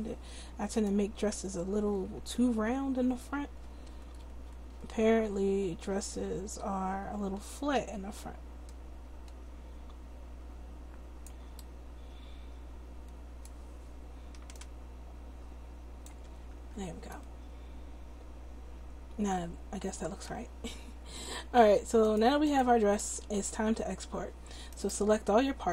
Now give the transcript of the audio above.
I tend to make dresses a little too round in the front. Apparently dresses are a little flat in the front. There we go. Now I guess that looks right. Alright, so now we have our dress. It's time to export. So select all your parts.